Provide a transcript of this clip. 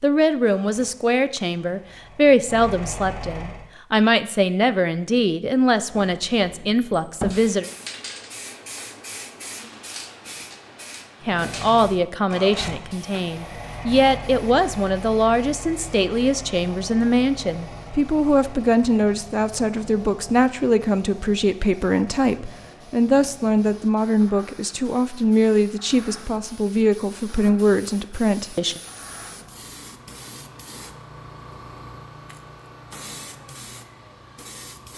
The Red Room was a square chamber, very seldom slept in. I might say never indeed, unless when a chance influx of visitors. Count all the accommodation it contained. Yet it was one of the largest and stateliest chambers in the mansion. People who have begun to notice the outside of their books naturally come to appreciate paper and type, and thus learn that the modern book is too often merely the cheapest possible vehicle for putting words into print.